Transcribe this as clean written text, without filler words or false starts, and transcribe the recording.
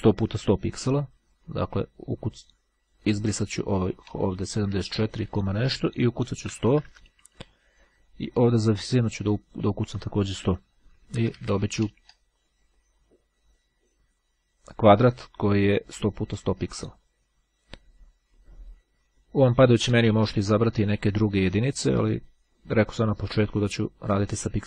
100 puta 100 piksela, dakle izbrisat ću ovdje 74, nešto i ukucat ću 100 i ovdje za visinu ću da ukucam također 100 i dobit ću kvadrat koji je 100 puta 100 piksela. U ovom padajućem meniju možete izabrati neke druge jedinice, ali rekao sam na početku da ću raditi sa pikselima.